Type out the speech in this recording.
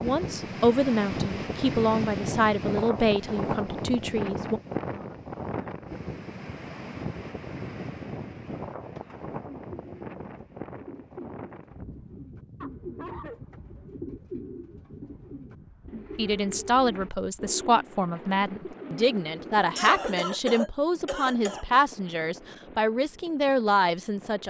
Once over the mountain, keep along by the side of a little bay till you come to 2 trees, seated in stolid repose, the squat form of Madden. Indignant that a hackman should impose upon his passengers by risking their lives in such